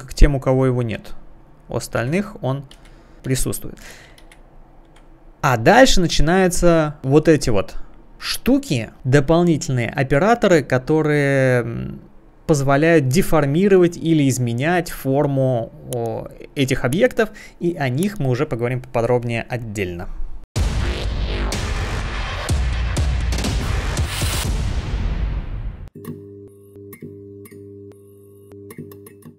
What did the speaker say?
к тем, у кого его нет. У остальных он присутствует. А дальше начинаются вот эти вот штуки, дополнительные операторы, которые позволяют деформировать или изменять форму этих объектов, и о них мы уже поговорим поподробнее отдельно.